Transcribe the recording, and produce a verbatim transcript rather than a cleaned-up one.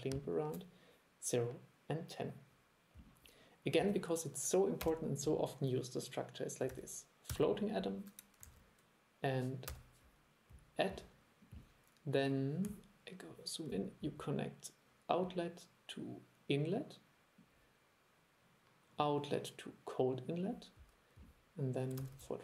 around zero and ten. Again, because it's so important and so often used, the structure is like this. Floating atom and add. Then I go zoom in, you connect outlet to inlet, outlet to cold inlet, and then for